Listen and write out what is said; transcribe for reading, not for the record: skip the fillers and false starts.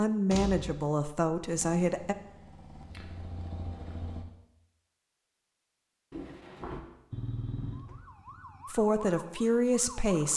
unmanageable a thought as I had forth at a furious pace.